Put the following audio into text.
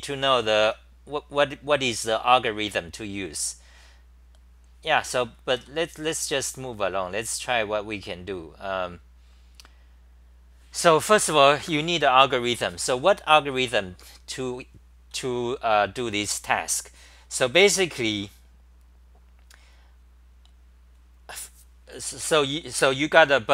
to know what is the algorithm to use. Yeah, so but let's just move along. Let's try what we can do. So first of all, you need an algorithm. So what algorithm to do this task? So basically, so you got a